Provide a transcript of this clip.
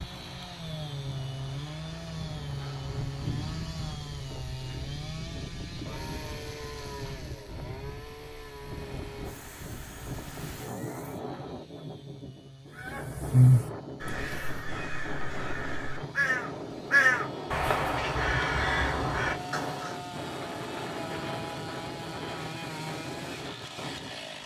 (no speech)